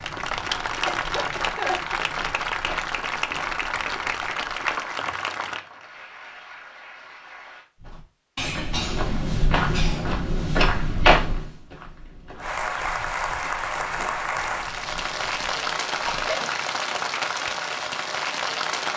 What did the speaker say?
(no speech)